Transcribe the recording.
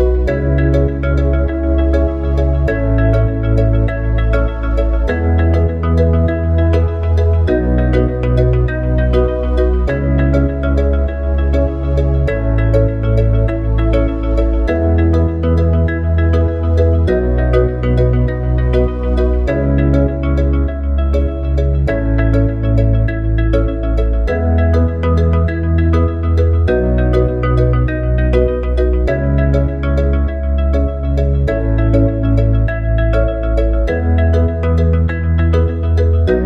(no speech)